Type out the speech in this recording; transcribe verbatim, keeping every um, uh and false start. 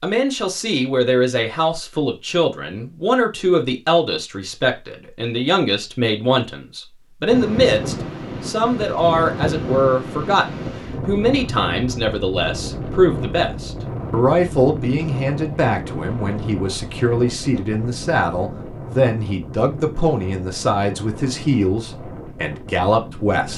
A man shall see where there is a house full of children, one or two of the eldest respected, and the youngest made wantons. But in the midst, some that are, as it were, forgotten, who many times, nevertheless, prove the best. The rifle being handed back to him when he was securely seated in the saddle, then he dug the pony in the sides with his heels and galloped west.